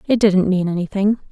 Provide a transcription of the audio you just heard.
It didn't mean anything.